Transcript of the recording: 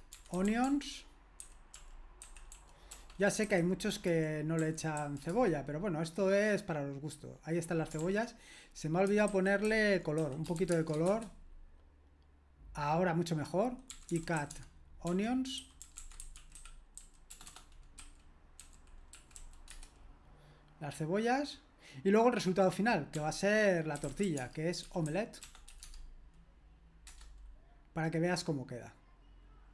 Onions. Ya sé que hay muchos que no le echan cebolla, pero bueno, esto es para los gustos. Ahí están las cebollas. Se me ha olvidado ponerle color, un poquito de color. Ahora mucho mejor. Y cut onions. Las cebollas. Y luego el resultado final, que va a ser la tortilla, que es omelette. Para que veas cómo queda.